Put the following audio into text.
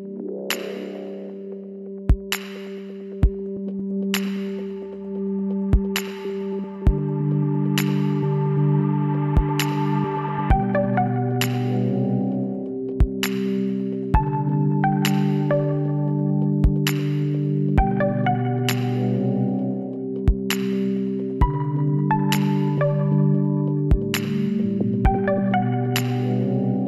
(no speech)